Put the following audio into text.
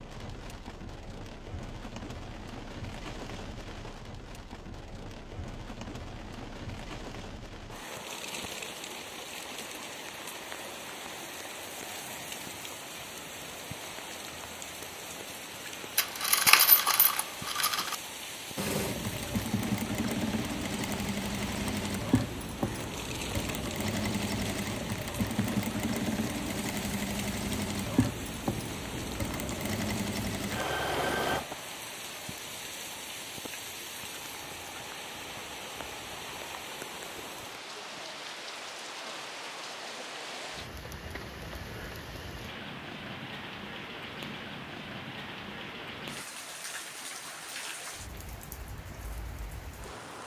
(no speech)